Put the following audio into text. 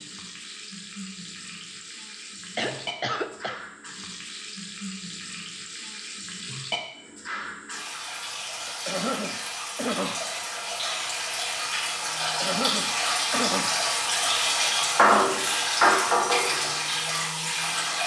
(no speech)